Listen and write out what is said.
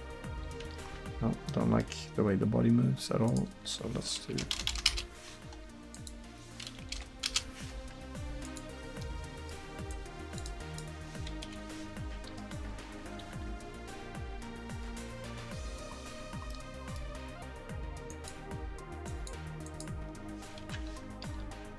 Oh, don't like the way the body moves at all, so let's do...